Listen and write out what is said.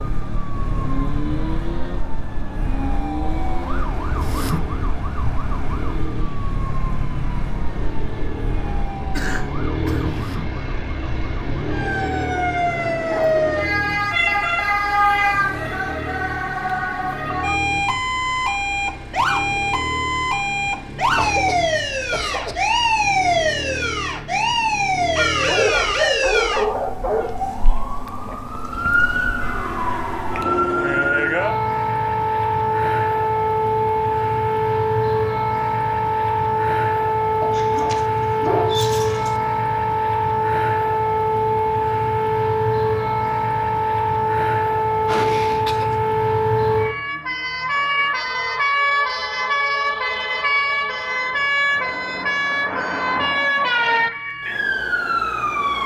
(no speech)